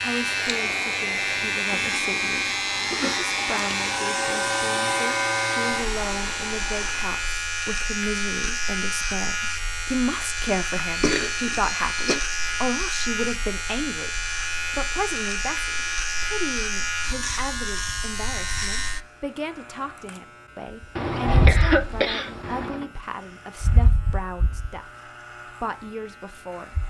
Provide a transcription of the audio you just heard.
I was curious to think about the city. Mrs. Brownlow gave her experiences. She was alone in the big house with her misery and despair. He must care for him, he thought happily, or else she would have been angry. But presently Bessie, pitying his evident embarrassment, began to talk to him, and instead brought out an ugly pattern of snuff-brown stuff bought years before.